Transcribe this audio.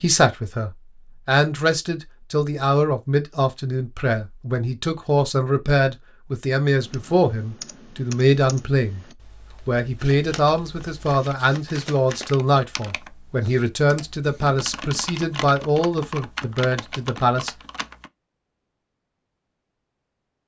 He sat with her, and rested till the hour of mid-afternoon prayer, when he took horse and repaired, with the Emirs before him, to the Maidan plain, where he played at arms with his father and his lords till nightfall, when he returned to the palace, preceded by all of the bird to the palace.